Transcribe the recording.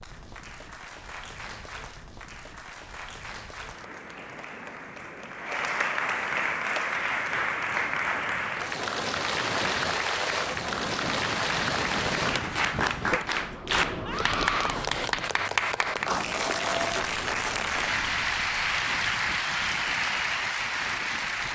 (no speech)